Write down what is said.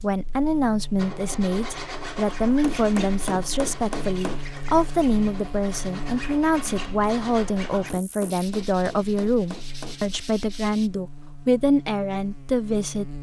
When an announcement is made, let them inform themselves respectfully of the name of the person and pronounce it while holding open for them the door of your room. Urged by the Grand Duke with an errand to visit